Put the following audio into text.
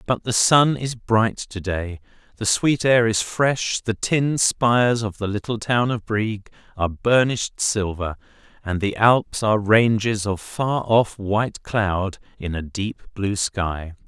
But the sun is bright today, the sweet air is fresh, the tin spires of the little town of Brieg are burnished silver, and the Alps are ranges of far-off white cloud in a deep blue sky.